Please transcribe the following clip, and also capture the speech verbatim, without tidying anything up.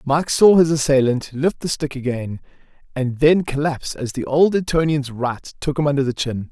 Mike saw his assailant lift the stick again, and then collapse as the old Etonian's right took him under the chin.